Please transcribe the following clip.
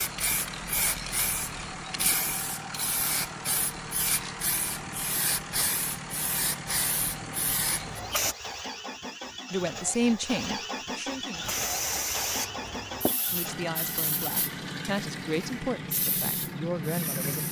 They went the same chain, shrinking, which the eyes burned black. Attaches great importance to the fact that your grandmother was a